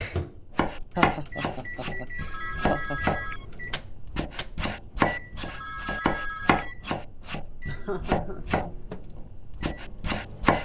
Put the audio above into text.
(no speech)